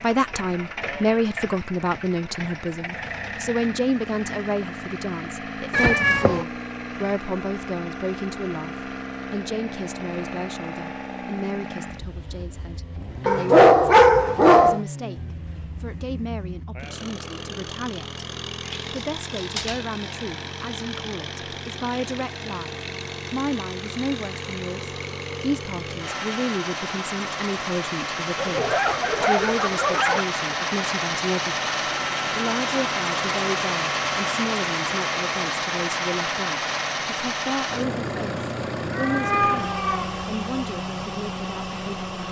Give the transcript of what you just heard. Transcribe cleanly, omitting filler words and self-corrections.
By that time, Mary had forgotten about the note in her bosom, so when Jane began to array her for the dance, it fell to the floor, whereupon both girls broke into a laugh, and Jane kissed Mary's bare shoulder, and Mary kissed the top of Jane's head, and they laughed. It was a mistake, for it gave Mary an opportunity to retaliate. The best way to go around the truth, as you call it, is by a direct lie. My lie was no worse than yours. These parties were really with the consent and encouragement of the Queen, to avoid the responsibility of not inviting everybody. The larger affairs were very gay, and smaller ones might give offence to those who were left out, but her far older friends were always at home, and wondered if they could live without the hope of her.